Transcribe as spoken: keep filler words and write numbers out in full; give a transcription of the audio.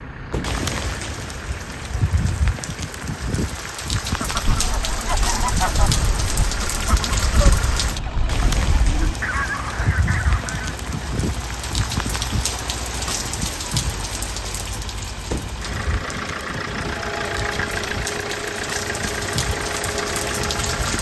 (no speech)